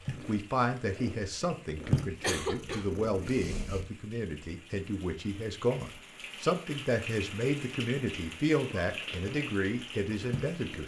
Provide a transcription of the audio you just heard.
we find that he has something to contribute to the well-being of the community into which he has gone. Something that has made the community feel that, in a degree, it is indebted to him.